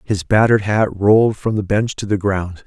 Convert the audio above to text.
His battered hat rolled from the bench to the ground.